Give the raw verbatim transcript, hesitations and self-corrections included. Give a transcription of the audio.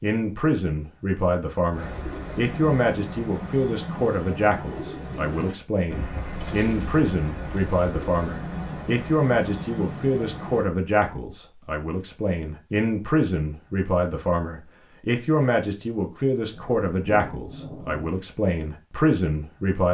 "In prison," replied the farmer. "If your majesty will clear this court of the jackals, I will explain." "In prison," replied the farmer. "If your majesty will clear this court of the jackals, I will explain." "In prison," replied the farmer. "If your majesty will clear this court of the jackals, I will explain." "Prison," replied